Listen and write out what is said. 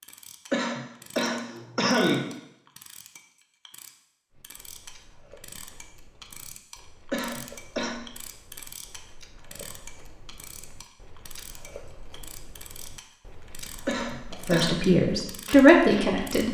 First appears. Directly connected.